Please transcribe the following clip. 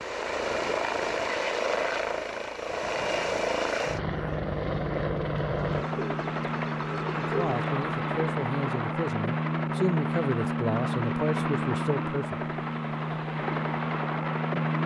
Careful hands of the prisoner soon recovered its blouse and the parts which were still perfect.